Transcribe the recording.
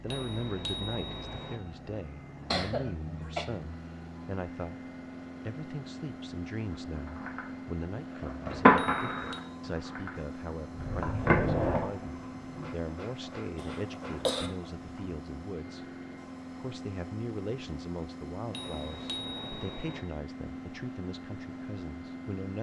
Then I remembered that night is the fairy's day, and the moon their sun, and I thought, everything sleeps and dreams now. When the night comes, it will be different. As I speak of, however, are the fairies of the garden. They are more staid and educated than those of the fields and woods. Of course, they have near relations amongst the wildflowers. They patronize them and treat them as country cousins who know nothing